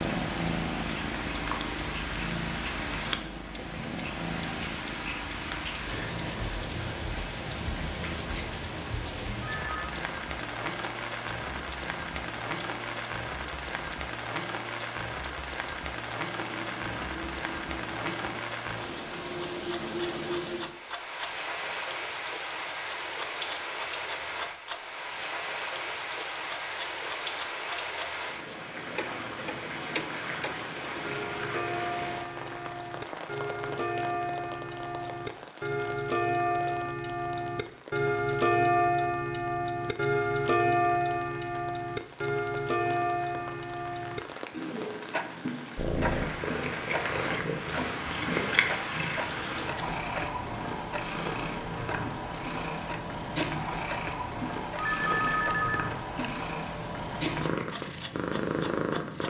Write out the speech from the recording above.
(no speech)